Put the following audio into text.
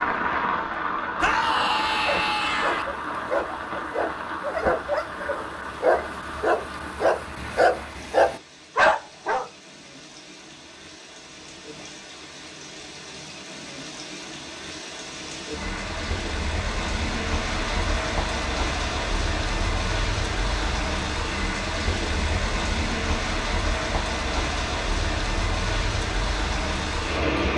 (no speech)